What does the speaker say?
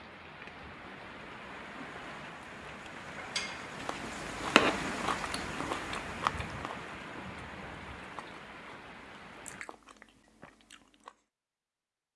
(no speech)